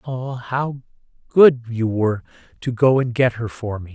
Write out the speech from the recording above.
Oh, how good you were to go and get her for me.